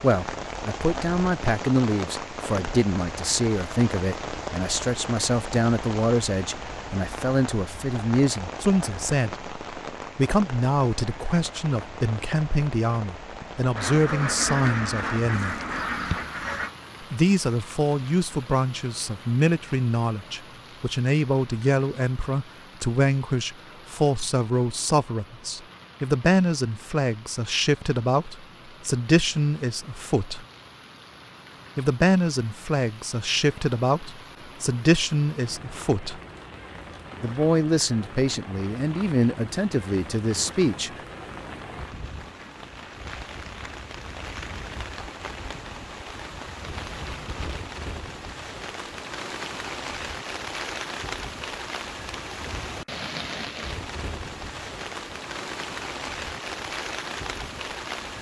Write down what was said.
Well, I put down my pack in the leaves, for I didn't like to see or think of it, and I stretched myself down at the water's edge, and I fell into a fit of musing. Sun Tzu said, "We come now to the question of encamping the army and observing signs of the enemy. These are the 4 useful branches of military knowledge which enabled the Yellow Emperor to vanquish 4 several sovereigns. If the banners and flags are shifted about, sedition is afoot. If the banners and flags are shifted about, sedition is afoot." The boy listened patiently and even attentively to this speech.